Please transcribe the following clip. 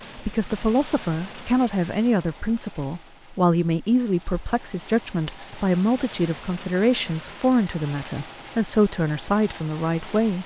because the philosopher cannot have any other principle, while he may easily perplex his judgment by a multitude of considerations foreign to the matter, and so turn aside from the right way.